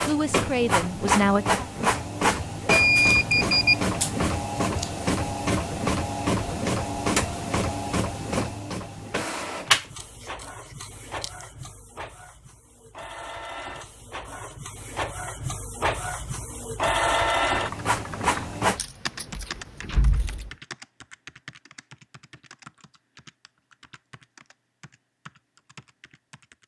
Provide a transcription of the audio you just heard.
Lewis Craven was now a...